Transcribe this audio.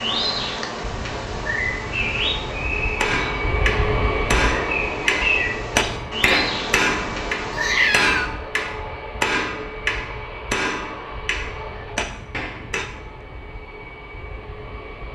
(no speech)